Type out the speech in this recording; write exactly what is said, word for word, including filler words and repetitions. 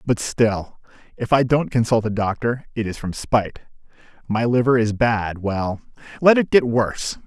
But still, if I don't consult a doctor, it is from spite. My liver is bad, well, let it get worse.